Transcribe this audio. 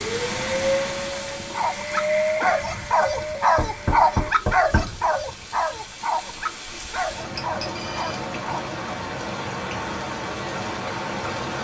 (no speech)